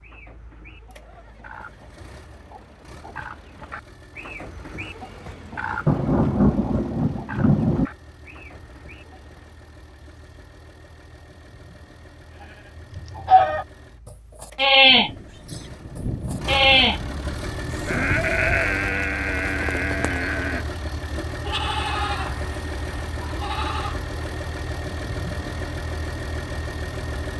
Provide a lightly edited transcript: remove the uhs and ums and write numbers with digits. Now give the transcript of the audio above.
(no speech)